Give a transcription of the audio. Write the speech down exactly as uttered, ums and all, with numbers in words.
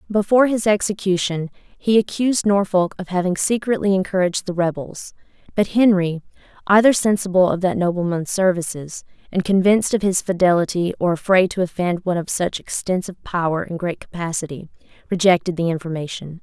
Before his execution, he accused Norfolk of having secretly encouraged the rebels, but Henry, either sensible of that nobleman's services, and convinced of his fidelity or afraid to offend one of such extensive power and great capacity, rejected the information.